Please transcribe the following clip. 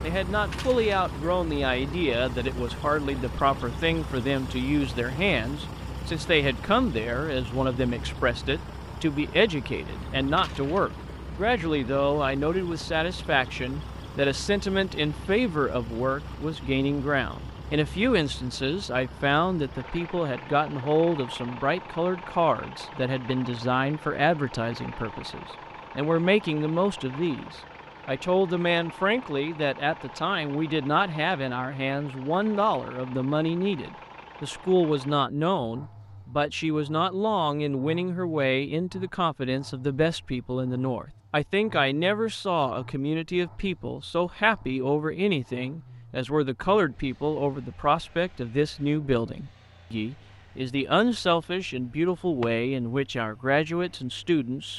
They had not fully outgrown the idea that it was hardly the proper thing for them to use their hands, since they had come there, as one of them expressed it, to be educated and not to work. Gradually, though, I noted with satisfaction that a sentiment in favor of work was gaining ground. In a few instances, I found that the people had gotten hold of some bright-colored cards that had been designed for advertising purposes, and were making the most of these. I told the man frankly that at the time we did not have in our hands $1 of the money needed. The school was not known, but she was not long in winning her way into the confidence of the best people in the North. I think I never saw a community of people so happy over anything as were the colored people over the prospect of this new building. Is the unselfish and beautiful way in which our graduates and students